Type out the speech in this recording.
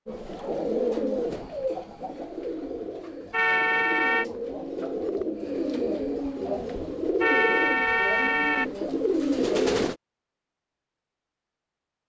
(no speech)